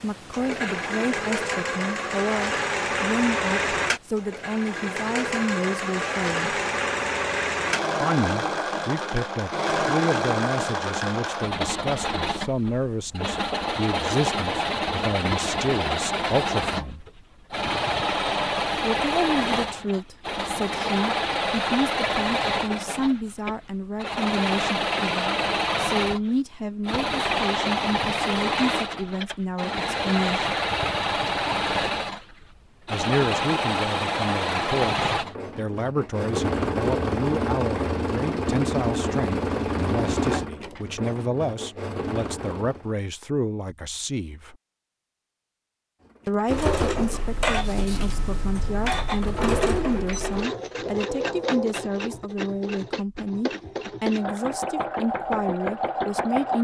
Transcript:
McCoy had a great eyes checking, warming up so that only his eyes and nose were showing. Finally, we've picked up 3 of their messages in which they discussed with some nervousness the existence of our mysterious ultraphone. "Whatever may be the truth," said he, "it must depend upon some bizarre and rare combination of events, so we need have no hesitation in postulating such events in our explanation." As near as we can gather from their reports, their laboratories have developed a new alloy of great tensile strength and elasticity, which nevertheless lets the rep rays through like a sieve. The arrival of Inspector Vane of Scotland Yard and of Mr. Henderson, a detective in the service of the railway company, an exhaustive inquiry was made into